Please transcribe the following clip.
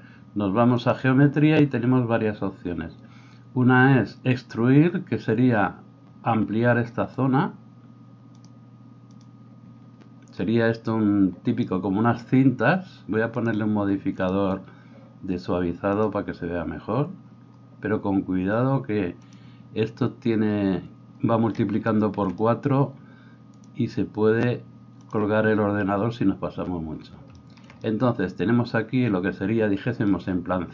Nos vamos a geometría y tenemos varias opciones. Una es extruir, que sería ampliar esta zona. Sería esto un típico como unas cintas. Voy a ponerle un modificador de suavizado para que se vea mejor. Pero con cuidado que esto va multiplicando por 4 y se puede colgar el ordenador si nos pasamos mucho. Entonces tenemos aquí lo que sería, dijésemos en plan